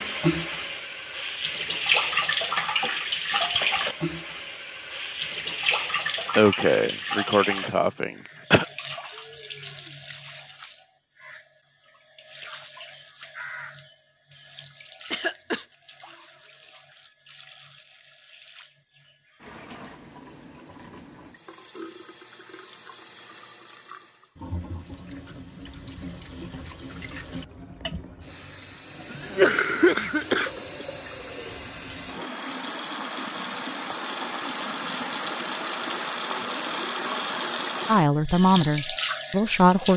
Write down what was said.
Okay, recording coughing. Dial or thermometer. Shot